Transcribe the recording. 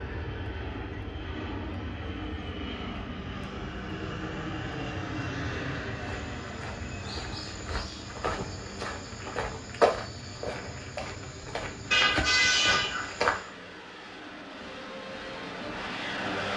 (no speech)